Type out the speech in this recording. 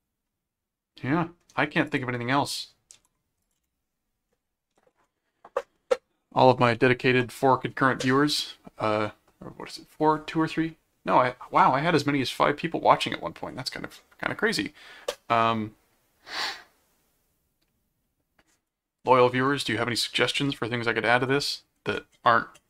Yeah, I can't think of anything else. All of my dedicated 4 concurrent viewers, or what is it, 4, 2 or 3? No, wow, I had as many as 5 people watching at one point. That's kind of crazy. Loyal viewers, do you have any suggestions for things I could add to this that aren't